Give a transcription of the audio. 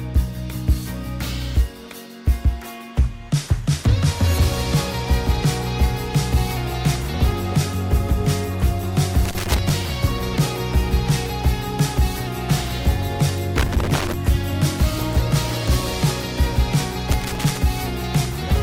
(no speech)